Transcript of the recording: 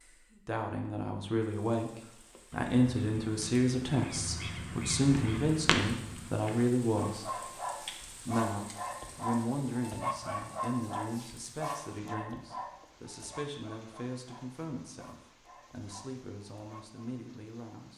Doubting that I was really awake, I entered into a series of tests, which soon convinced me that I really was. Now, when one dreams, and in the dream suspects that he dreams, the suspicion never fails to confirm itself, and the sleeper is almost immediately aroused.